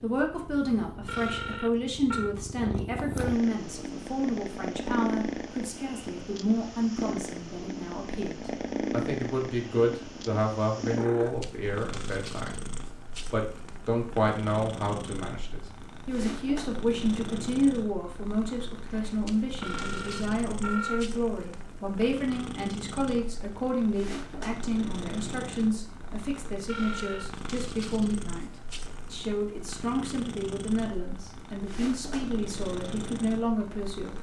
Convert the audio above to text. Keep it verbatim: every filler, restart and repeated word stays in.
The work of building up afresh a coalition to withstand the ever-growing menace of a formidable French power could scarcely have been more unpromising than it now appeared. I think it would be good to have a renewal of air at that time, but don't quite know how to manage this. He was accused of wishing to continue the war for motives of personal ambition and the desire of military glory, while Beverningh and his colleagues, accordingly acting on their instructions, affixed their signatures just before midnight. Showed its strong sympathy with the Netherlands, and the King speedily saw that he could no longer pursue